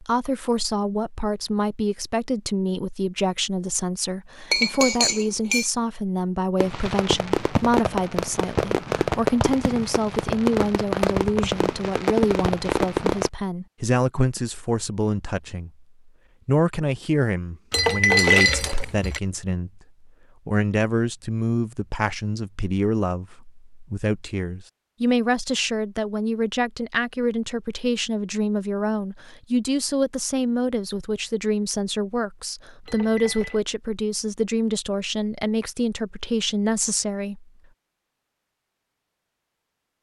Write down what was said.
Author foresaw what parts might be expected to meet with the objection of the censor, and for that reason he softened them by way of prevention, modified them slightly, or contented himself with innuendo and allusion to what really wanted to flow from his pen. His eloquence is forcible and touching, nor can I hear him when he relates a pathetic incident, or endeavors to move the passions of pity or love, without tears. You may rest assured that when you reject an accurate interpretation of a dream of your own, you do so with the same motives with which the dream censor works, the motives with which it produces the dream distortion and makes the interpretation necessary.